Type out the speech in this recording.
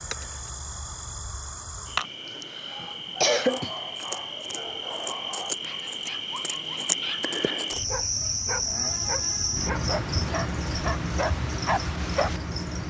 (no speech)